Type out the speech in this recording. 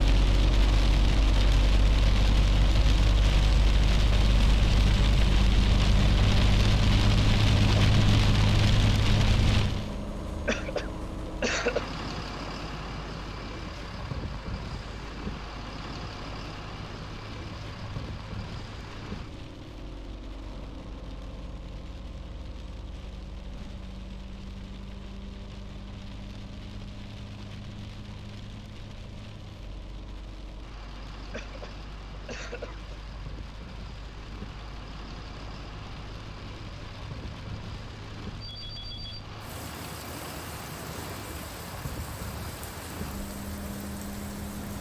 (no speech)